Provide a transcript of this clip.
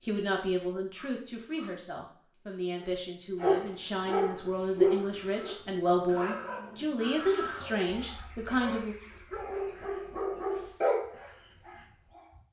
He would not be able in truth to free herself from the ambition to live and shine in this world of the English rich and well-born. Julie, isn't it strange, the kind of